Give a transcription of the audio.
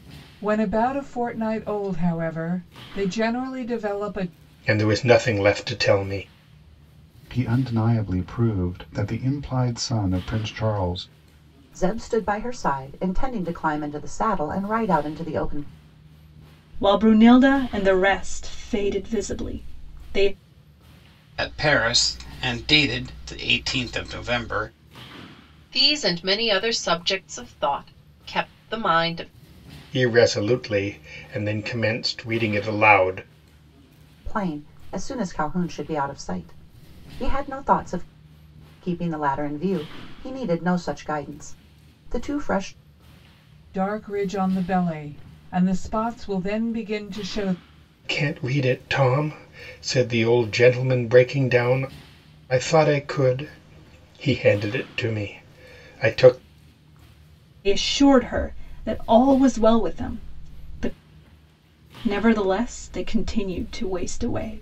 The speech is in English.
When about a fortnight old, however, they generally develop a... And there was nothing left to tell me. He undeniably proved that the implied son of Prince Charles... Zeb stood by her side, intending to climb into the saddle and ride out into the open. While Brunilda and the rest faded visibly, they... At Paris, and dated the 18th of November... These and many other subjects of thought kept the mind irresolutely, and then commenced reading it aloud. Plain, as soon as Calhoun should be out of sight. He had no thoughts of keeping the latter in view. He needed no such guidance. The two fresh dark ridge on the belly, and the spots will then begin to show... Can't read it, Tom, said the old gentleman, breaking down. I thought I could. He handed it to me. I took... They assured her that all was well with them, but nevertheless they continued to waste away.